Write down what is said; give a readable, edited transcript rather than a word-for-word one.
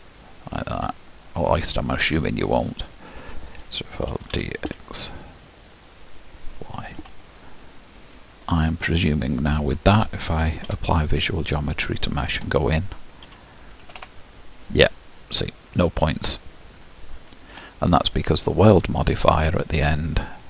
like that. Or at least I'm assuming you won't. So for dx y. I am presuming now with that, if I apply visual geometry to mesh and go in, yeah, see, no points. And that's because the world modifier at the end